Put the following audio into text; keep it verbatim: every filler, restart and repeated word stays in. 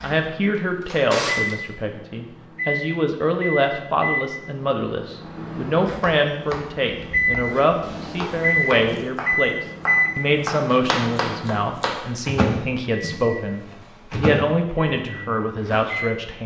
"I have cured her tale," said Mister Peggotty, "as you was early left fatherless and motherless, with no friend fur to take, in a rough seafaring way, your place." He made some motion with his mouth, and seemed to think he had spoken, but he had only pointed to her with his outstretched hand.